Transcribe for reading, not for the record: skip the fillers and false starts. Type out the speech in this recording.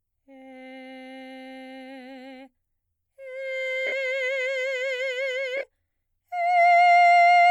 (no speech)